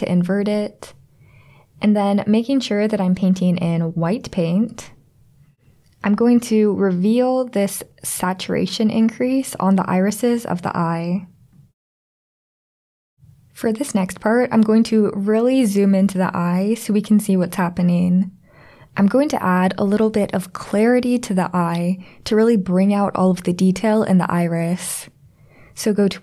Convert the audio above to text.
to invert it, and then making sure that I'm painting in white paint. I'm going to reveal this saturation increase on the irises of the eye. For this next part, I'm going to really zoom into the eye so we can see what's happening. I'm going to add a little bit of clarity to the eye to really bring out all of the detail in the iris. So go to